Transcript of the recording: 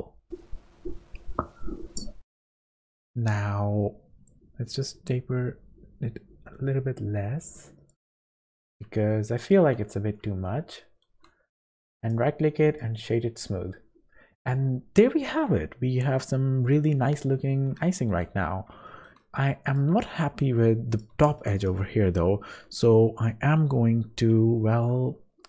Now let's just taper it a little bit less because I feel like it's a bit too much, and right click it and shade it smooth. And there we have it. We have some really nice looking icing right now. I am not happy with the top edge over here though, so I am going to, well,